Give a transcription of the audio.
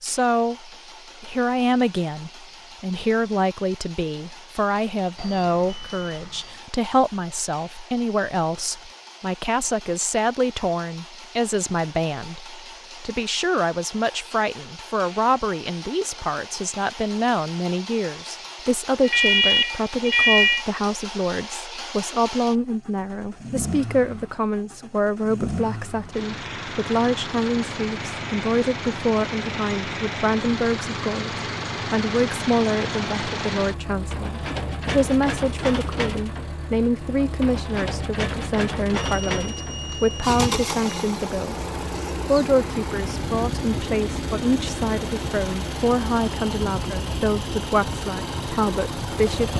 So here I am again, and here likely to be, for I have no courage to help myself anywhere else. My cassock is sadly torn, as is my band. To be sure, I was much frightened, for a robbery in these parts has not been known many years. This other chamber, properly called the House of Lords, was oblong and narrow. The Speaker of the Commons wore a robe of black satin, with large hanging sleeves, embroidered before and behind with Brandenburgs of gold, and a wig smaller than that of the Lord Chancellor. It was a message from the Queen, naming 3 commissioners to represent her in Parliament, with power to sanction the bill. 4 doorkeepers brought and placed on each side of the throne 4 high candelabra filled with waxlight, Talbot, Bishop